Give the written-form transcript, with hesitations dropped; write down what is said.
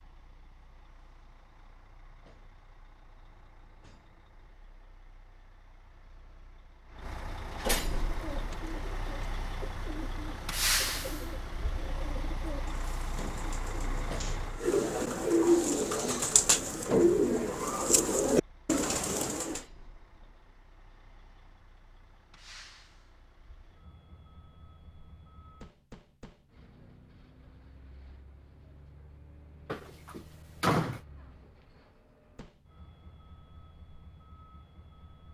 (no speech)